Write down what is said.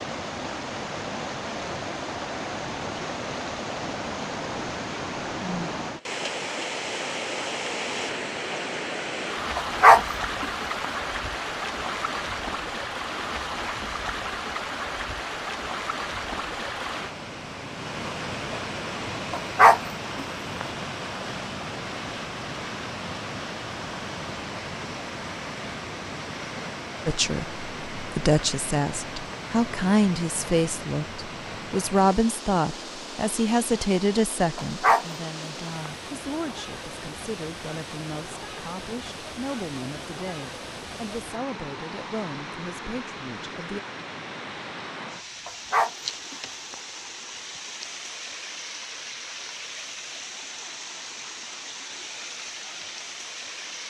Richard, the Duchess asked. How kind his face looked, was Robin's thought, as he hesitated a second, and then went on. His lordship is considered one of the most accomplished noblemen of the day, and was celebrated at Rome for his patronage of the